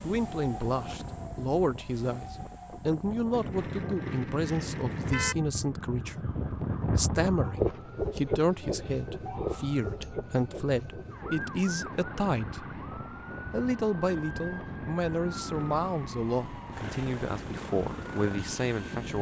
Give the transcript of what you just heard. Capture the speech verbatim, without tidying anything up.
Gwynplaine blushed, lowered his eyes, and knew not what to do in presence of this innocent creature. Stammering, he turned his head, feared, and fled. It is a tide. A little by little, manners surmount the law, continued as before, with the same infatuation.